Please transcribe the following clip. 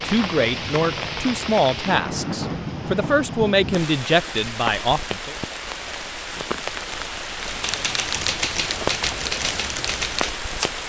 too great nor too small tasks. For the first will make him dejected by often failing.